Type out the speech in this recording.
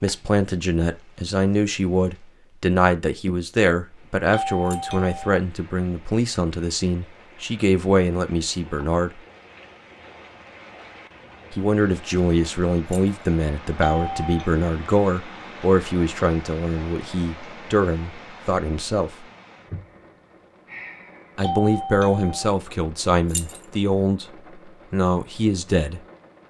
Miss Plantagenet, as I knew she would, denied that he was there, but afterwards, when I threatened to bring the police onto the scene, she gave way and let me see Bernard. He wondered if Julius really believed the man at the Bower to be Bernard Gore, or if he was trying to learn what he, Durham, thought himself. I believe Beryl himself killed Simon. No, he is dead.